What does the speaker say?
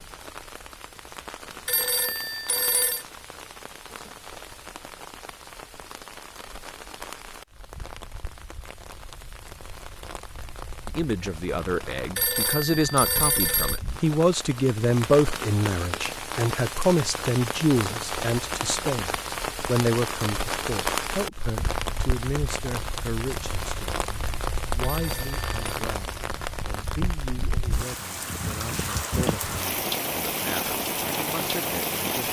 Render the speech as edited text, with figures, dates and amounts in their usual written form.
Image of the other egg, because it is not copied from it. He was to give them both in marriage, and had promised them jewels and to spare when they were come to court. Help her to administer her riches to them, wisely and well, and be ye all ready when I shall call upon you.